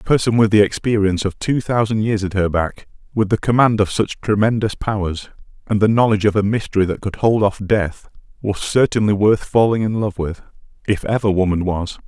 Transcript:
person with the experience of 2,000 years at her back, with the command of such tremendous powers, and the knowledge of a mystery that could hold off death, was certainly worth falling in love with, if ever woman was.